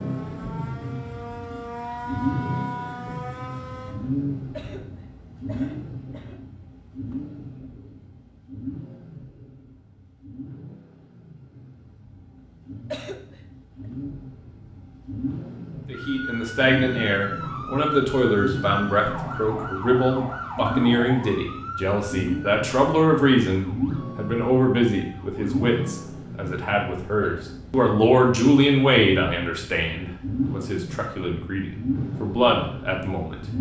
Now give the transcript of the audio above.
The heat and the stagnant air, one of the toilers found breath to croak a ribald, buccaneering ditty. Jealousy, that troubler of reason, had been overbusied with his wits as it had with hers. "You are Lord Julian Wade, I understand," was his truculent greeting, for blood at the moment.